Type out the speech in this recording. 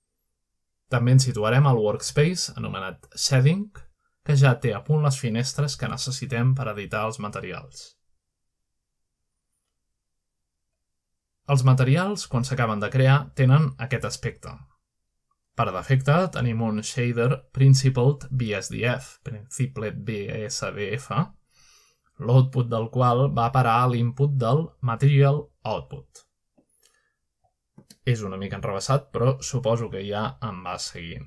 També ens situarem al workspace anomenat Shading, que ja té a punt les finestres que necessitem per editar els materials. Els materials, quan s'acaben de crear, tenen aquest aspecte. Per defecte tenim un shader Principled BSDF, Principled BSDF, l'output del qual va parar a l'input del Material Output. És una mica enrevessat, però suposo que ja em va seguint.